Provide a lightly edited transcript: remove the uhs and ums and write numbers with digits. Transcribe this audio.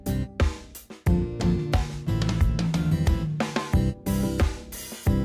(no speech)